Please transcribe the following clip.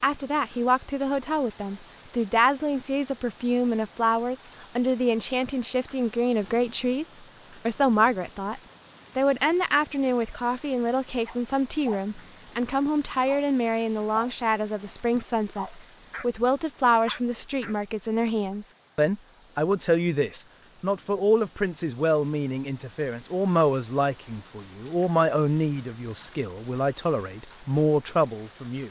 After that he walked through the hotel with them, through dazzling seas of perfume and of flowers, under the enchanting shifting green of great trees, or so Margaret thought. They would end the afternoon with coffee and little cakes in some tea room, and come home tired and merry in the long shadows of the spring sunset, with wilted flowers from the street markets in their hands. Then I will tell you this, not for all of Prince's well-meaning interference, or Moa's liking for you, or my own need of your skill, will I tolerate more trouble from you.